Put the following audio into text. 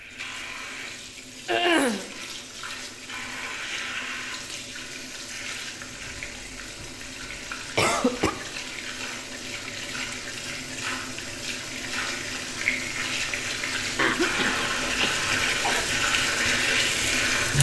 (no speech)